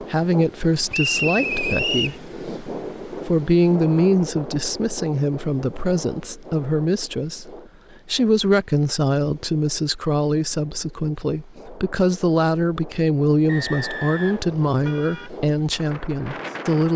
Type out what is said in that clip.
having at first disliked Becky for being the means of dismissing him from the presence of her mistress, she was reconciled to Mrs. Crawley subsequently, because the latter became William's most ardent admirer and champion. The little